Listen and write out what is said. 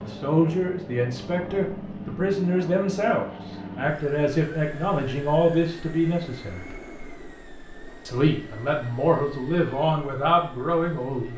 The soldiers, the inspector, the prisoners themselves, acted as if acknowledging all this to be necessary. Sleep, and let mortals live on without growing old.